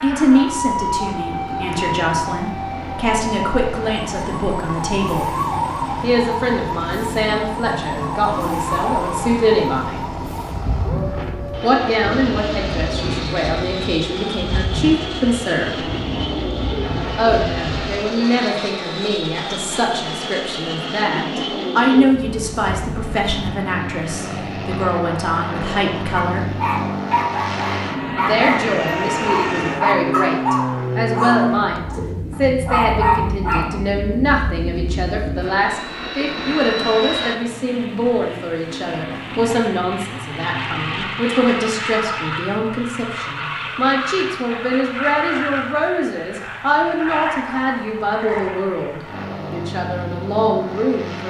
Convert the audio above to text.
Aunt Anise sent it to me, answered Jocelyn, casting a quick glance at the book on the table. He is a friend of mine, Sam Fletcher. Got one to sell that would suit anybody. What gown and what headdress she should wear on the occasion became her chief concern. Oh no, they would never think of me after such a description as that. I know you despise the profession of an actress, the girl went on with heightened color. Their joy in this meeting was very great, as well it might, since they had been contented to know nothing of each other for the last 50. You would have told us that we seemed bored for each other, or some nonsense of that kind, which would have distressed me beyond conception. My cheeks would have been as red as your roses. I would not have had you by all the world. Each other in a long room